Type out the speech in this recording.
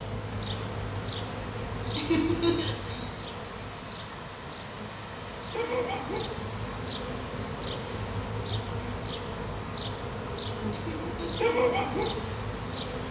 (no speech)